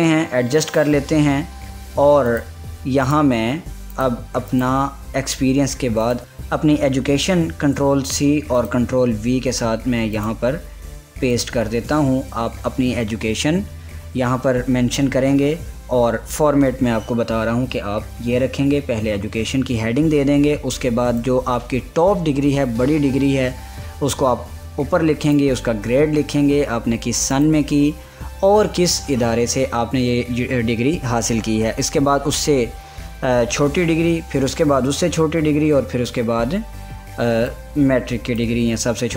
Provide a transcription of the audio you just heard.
हैं, एडजस्ट कर लेते हैं। और यहाँ मैं अब अपना एक्सपीरियंस के बाद अपनी एजुकेशन कंट्रोल C और कंट्रोल V के साथ मैं यहाँ पर पेस्ट कर देता हूँ। आप अपनी एजुकेशन यहाँ पर मेंशन करेंगे और फॉर्मेट में आपको बता रहा हूँ कि आप ये रखेंगे। पहले एजुकेशन की हेडिंग दे देंगे, उसके बाद जो आपकी टॉप डिग्री है, बड़ी डिग्री है, उसको आप ऊपर लिखेंगे, उसका ग्रेड लिखेंगे, आपने किस सन में की और किस इदारे से आपने ये डिग्री हासिल की है। इसके बाद उससे छोटी डिग्री, फिर उसके बाद उससे छोटी डिग्री और फिर उसके बाद मैट्रिक की डिग्री या सबसे